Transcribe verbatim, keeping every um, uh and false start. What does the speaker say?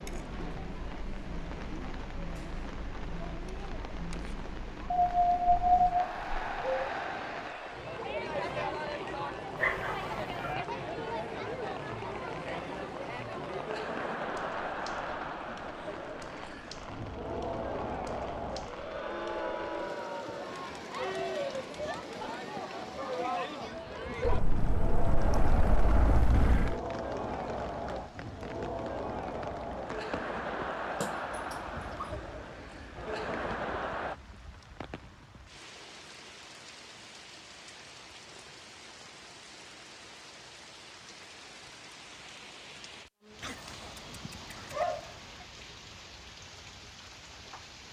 (no speech)